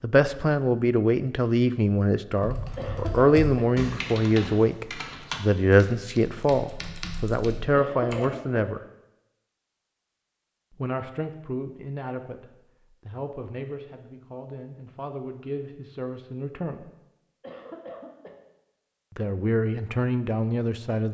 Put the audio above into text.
The best plan will be to wait until the evening when it's dark, or early in the morning before he is awake, so that he doesn't see it fall, for that would terrify him worse than ever. When our strength proved inadequate, the help of neighbors had to be called in, and Father would give his service in return. They're weary and turning down the other side of